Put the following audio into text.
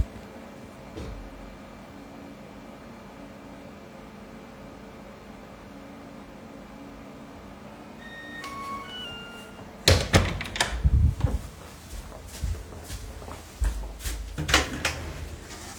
(no speech)